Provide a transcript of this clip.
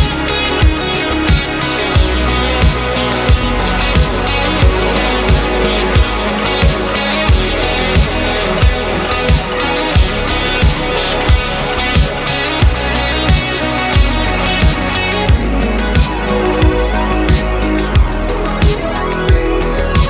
(no speech)